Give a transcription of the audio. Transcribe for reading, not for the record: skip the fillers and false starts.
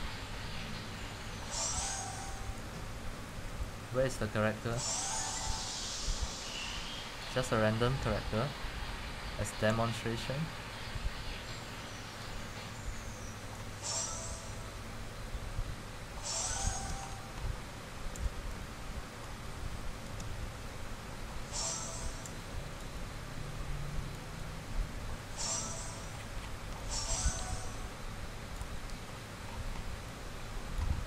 Where is the character? Just a random character as demonstration.